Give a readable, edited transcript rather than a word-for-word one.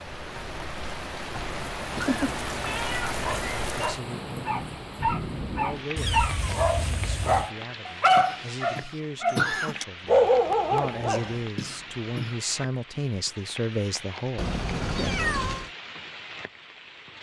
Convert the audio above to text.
All ruined, as it appears to a culprit, not as it is to one who simultaneously surveys the whole.